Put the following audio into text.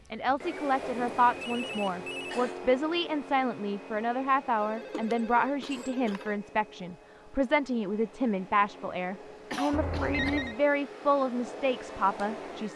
and Elsie collected her thoughts once more, worked busily and silently for another half hour, and then brought her sheet to him for inspection, presenting it with a timid, bashful air. "I am afraid it is very full of mistakes, Papa," she